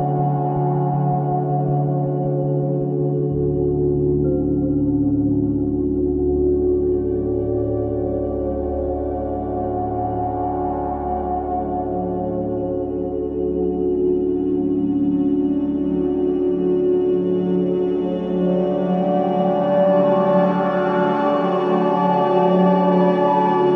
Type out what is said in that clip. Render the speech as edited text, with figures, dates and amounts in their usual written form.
(no speech)